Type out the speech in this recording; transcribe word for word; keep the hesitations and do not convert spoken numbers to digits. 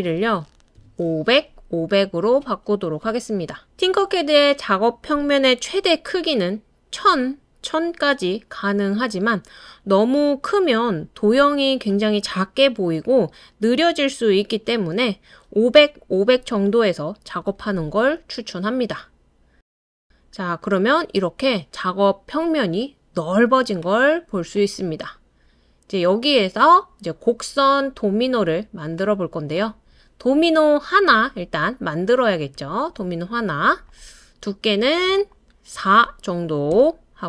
를요 오백, 오백으로 바꾸도록 하겠습니다. 팅커캐드의 작업 평면의 최대 크기는 천, 천까지 가능하지만 너무 크면 도형이 굉장히 작게 보이고 느려질 수 있기 때문에 오백, 오백 정도에서 작업하는 걸 추천합니다. 자, 그러면 이렇게 작업 평면이 넓어진 걸 볼 수 있습니다. 이제 여기에서 이제 곡선 도미노를 만들어 볼 건데요. 도미노 하나 일단 만들어야겠죠. 도미노 하나. 두께는 사 정도